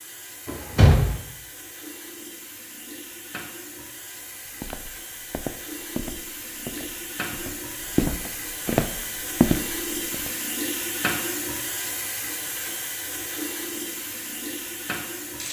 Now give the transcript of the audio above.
(no speech)